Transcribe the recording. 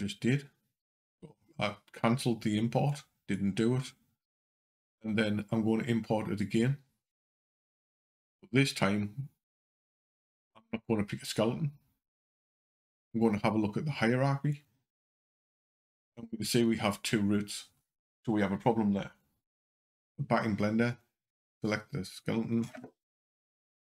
just did. I cancelled the import, didn't do it. And then I'm going to import it again. But this time, I'm not going to pick a skeleton. I'm going to have a look at the hierarchy. I'm going to see we have 2 roots. So we have a problem there. Back in Blender, select the skeleton.